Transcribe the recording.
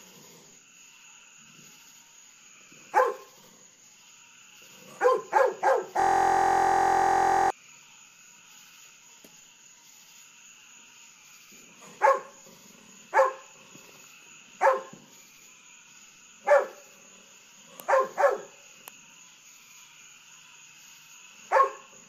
(no speech)